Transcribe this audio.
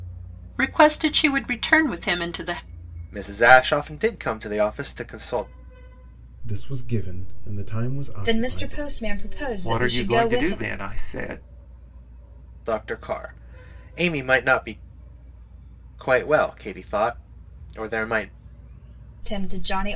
requested she would return with him into the house. Mrs. Ashe often did come to the office to consult. This was given, and the time was occupied. Then Mr. Postman proposed that we should go with him. What are you going to do then? I said. Dr. Carr. Amy might not be quite well, Katie thought, or there might... Tim, did Johnny